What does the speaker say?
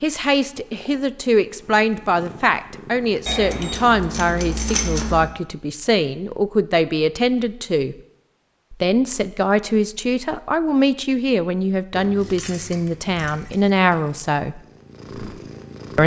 His haste, hitherto explained by the fact only at certain times are his signals likely to be seen, or could they be attended to. "Then," said Guy to his tutor, "I will meet you here when you have done your business in the town, in an hour or so."